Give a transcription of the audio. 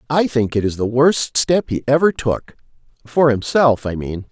I think it is the worst step he ever took. For himself, I mean.